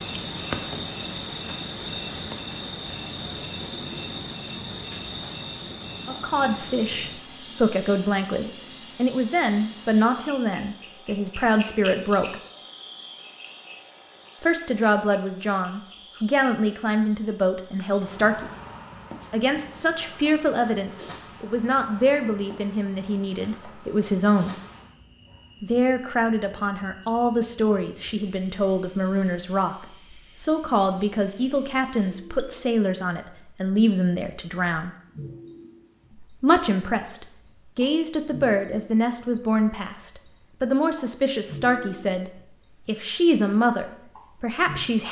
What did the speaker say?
A codfish, Hook echoed blankly, and it was then, but not till then, that his proud spirit broke. First to draw blood was John, who gallantly climbed into the boat and held Starkey. Against such fearful evidence, it was not their belief in him that he needed, it was his own. There crowded upon her all the stories she had been told of Marooner's Rock, so called because evil captains put sailors on it and leave them there to drown. Much impressed, gazed at the bird as the nest was borne past, but the more suspicious Starkey said, "If she's a mother, perhaps she's